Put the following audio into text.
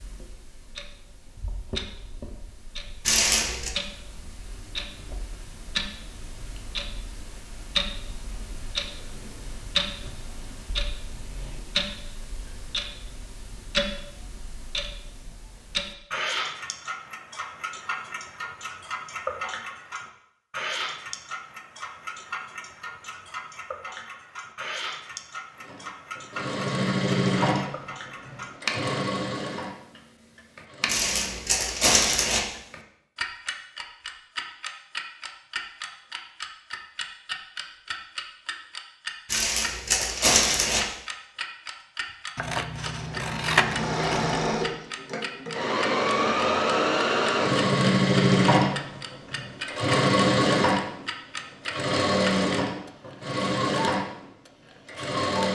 (no speech)